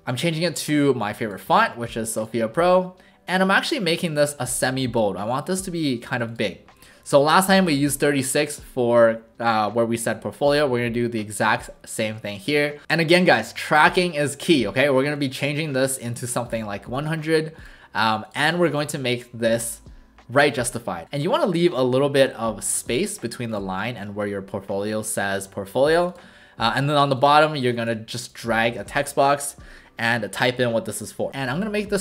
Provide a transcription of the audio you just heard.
I'm changing it to my favorite font, which is Sophia Pro. And I'm actually making this a semi-bold. I want this to be kind of big. So last time we used 36 for where we said portfolio. We're going to do the exact same thing here. And again, guys, tracking is key, okay? We're going to be changing this into something like 100. And we're going to make this right justified. And you want to leave a little bit of space between the line and where your portfolio says portfolio. And then on the bottom, you're going to just drag a text box and type in what this is for. And I'm going to make this